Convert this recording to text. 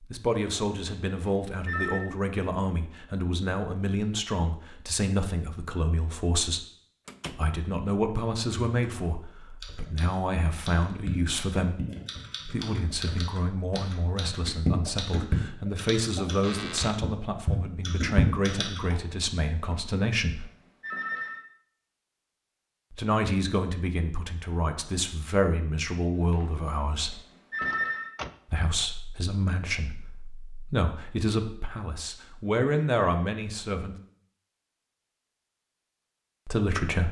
This body of soldiers had been evolved out of the old regular army and was now 1 million strong, to say nothing of the colonial forces. I did not know what palaces were made for, but now I have found a use for them. The audience had been growing more and more restless and unsettled, and the faces of those that sat on the platform had been betraying greater and greater dismay and consternation. Tonight he is going to begin putting to rights this very miserable world of ours. The house is a mansion. No, it is a palace, wherein there are many servants. To literature.